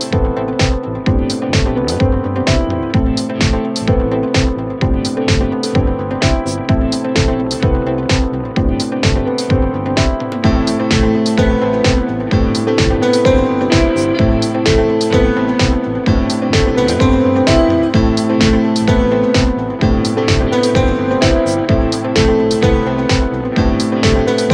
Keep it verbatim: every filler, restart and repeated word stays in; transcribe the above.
(no speech)